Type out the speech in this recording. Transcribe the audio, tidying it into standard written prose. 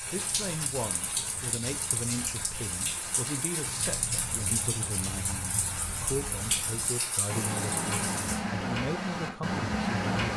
This flame once, with 1/8 of an inch of pin, was indeed a sceptre when he put it in my hands. Caught on, take it, guiding my destiny, and he made me the confidence in my life.